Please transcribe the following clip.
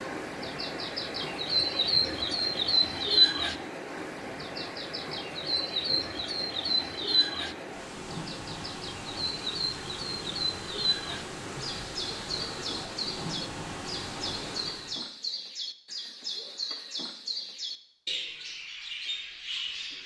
(no speech)